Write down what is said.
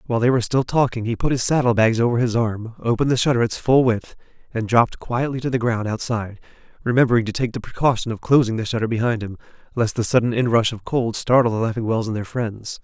While they were still talking, he put his saddlebags over his arm, opened the shutter its full width, and dropped quietly to the ground outside, remembering to take the precaution of closing the shutter behind him, lest the sudden inrush of cold startle the Leffingwells and their friends.